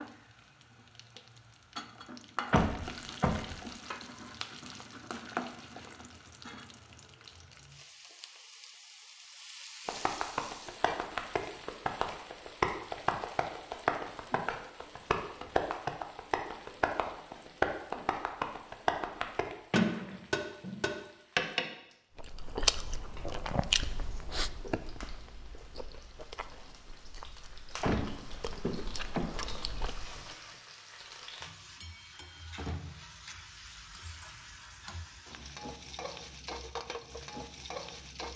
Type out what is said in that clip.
(no speech)